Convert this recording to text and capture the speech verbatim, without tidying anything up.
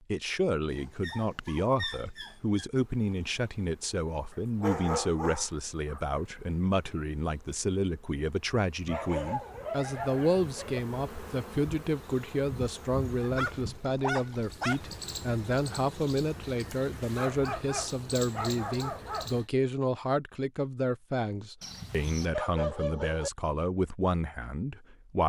It surely could not be Arthur, who was opening and shutting it so often, moving so restlessly about, and muttering like the soliloquy of a tragedy queen. As the wolves came up, the fugitive could hear the strong, relentless padding of their feet, and then half a minute later, the measured hiss of their breathing, the occasional hard click of their fangs. That hung from the bear's collar with one hand,